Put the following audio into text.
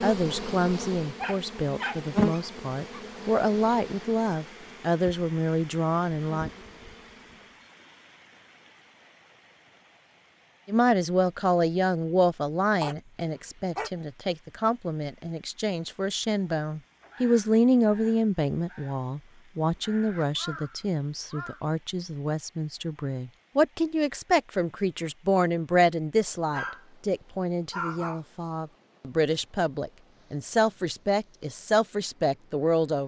Others, clumsy and coarse-built for the most part, were alight with love. Others were merely drawn and liked. You might as well call a young wolf a lion and expect him to take the compliment in exchange for a shin bone. He was leaning over the embankment wall, watching the rush of the Thames through the arches of Westminster Bridge. "What can you expect from creatures born and bred in this light?" Dick pointed to the yellow fog. "The British public. And self-respect is self-respect the world over."